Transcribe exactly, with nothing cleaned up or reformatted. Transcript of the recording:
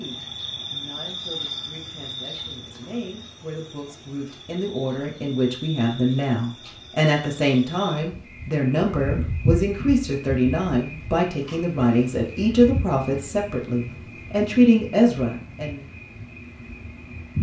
Not until this retranslation is made were the books grouped in the order in which we have them now, and at the same time, their number was increased to thirty-nine by taking the writings of each of the prophets separately and treating Ezra and